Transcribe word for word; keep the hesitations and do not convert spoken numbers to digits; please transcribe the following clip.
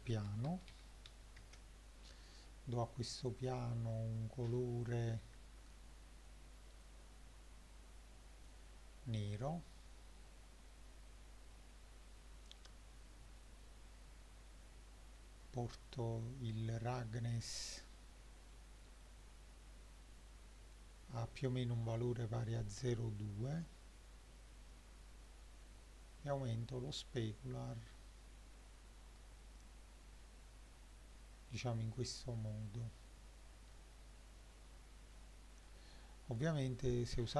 piano, do a questo piano un colore nero, porto il roughness a più o meno un valore pari a zero virgola due e aumento lo specular, diciamo in questo modo. Ovviamente se usate